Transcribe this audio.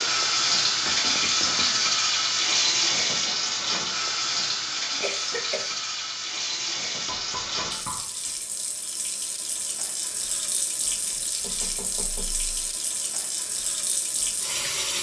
(no speech)